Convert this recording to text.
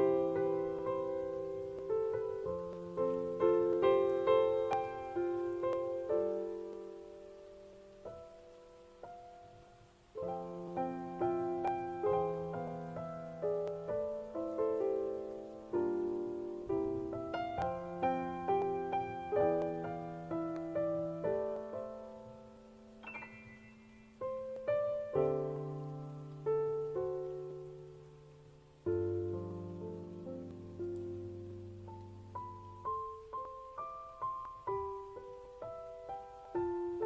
(no speech)